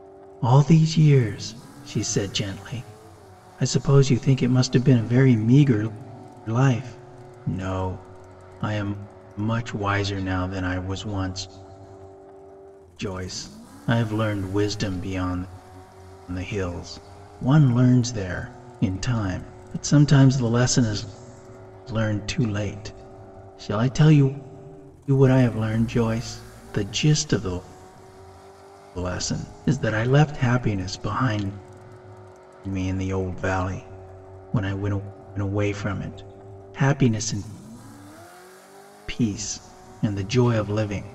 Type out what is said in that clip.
"All these years," she said gently. "I suppose you think it must have been a very meager life." "No, I am much wiser now than I was once, Joyce. I have learned wisdom beyond the hills. One learns there in time, but sometimes the lesson is learned too late. Shall I tell you what I have learned, Joyce? The gist of the lesson is that I left happiness behind me in the old valley when I went away from it. Happiness and peace and the joy of living.